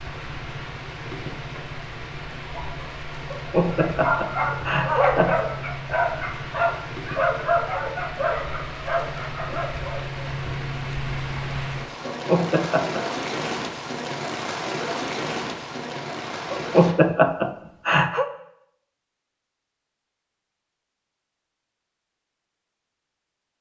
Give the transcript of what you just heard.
(no speech)